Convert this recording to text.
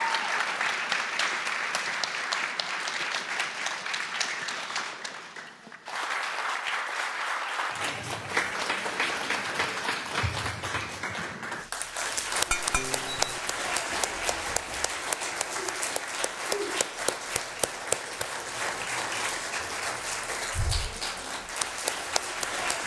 (no speech)